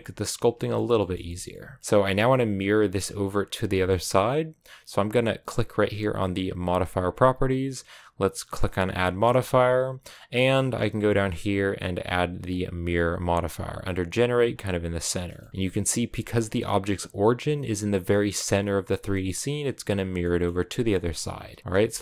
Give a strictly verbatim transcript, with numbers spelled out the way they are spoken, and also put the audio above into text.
the sculpting a little bit easier. So I now want to mirror this over to the other side. So I'm going to click right here on the modifier properties. Let's click on add modifier, and I can go down here and add the mirror modifier under generate, kind of in the center. And you can see because the object's origin is in the very center of the three D scene, it's going to mirror it over to the other side. All right, so